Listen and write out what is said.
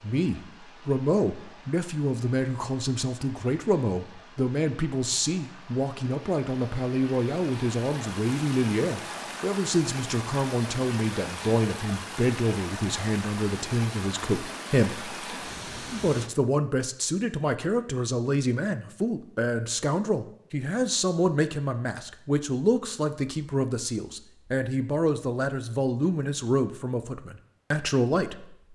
Me, Rameau, nephew of the man who calls himself the Great Rameau, the man people see walking upright on the Palais Royal with his arms waving in the air. Ever since Mr. Carmontel made that drawing of him bent over with his hand under the tails of his coat. Him. But it's the one best suited to my character as a lazy man, fool, and scoundrel. He has someone make him a mask, which looks like the Keeper of the Seals, and he borrows the latter's voluminous robe from a footman. Natural light.